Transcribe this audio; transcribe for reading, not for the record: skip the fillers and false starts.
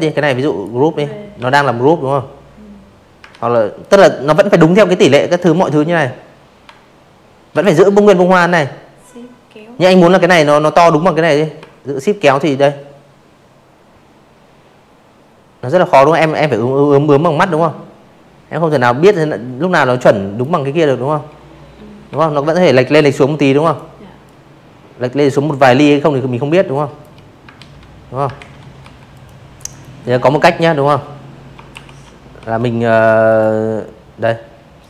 Cái này ví dụ group đi, nó đang làm group đúng không? Hoặc là tức là nó vẫn phải đúng theo cái tỷ lệ các thứ mọi thứ như này. Vẫn phải giữ nguyên bông hoa này. Nhưng anh muốn là cái này nó to đúng bằng cái này đi. Giữ ship kéo thì đây. Nó rất là khó đúng không? Em phải ướm bằng mắt đúng không? Em không thể nào biết lúc nào nó chuẩn đúng bằng cái kia được đúng không? Đúng không? Nó vẫn có thể lệch lên lệch xuống một tí đúng không? Lệch lên xuống một vài ly hay không thì mình không biết đúng không? Đúng không? Thì có một cách nhá đúng không? Là mình đây